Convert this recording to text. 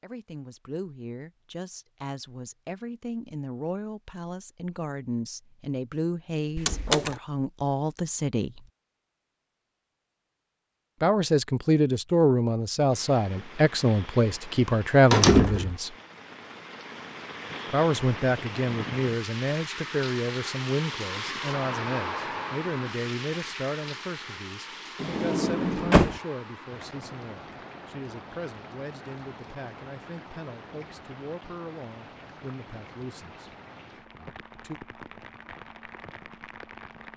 Everything was blue here, just as was everything in the royal palace and gardens, and a blue haze overhung all the city. Bowers has completed a storeroom on the south side, an excellent place to keep our traveling provisions. Bowers went back again with Mears and managed to ferry over some wind clothes and odds and ends. Later in the day, we made a start on the first of these, and got 75 ashore before ceasing work. She is at present wedged in with the pack, and I think Pennell hopes to warp her along when the pack loosens.